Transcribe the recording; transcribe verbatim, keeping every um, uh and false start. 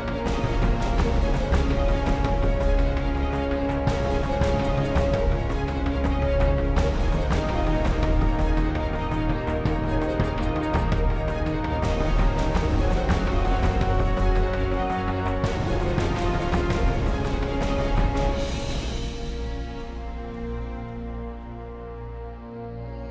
(no speech)